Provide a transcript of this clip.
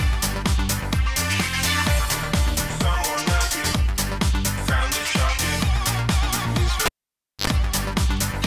(no speech)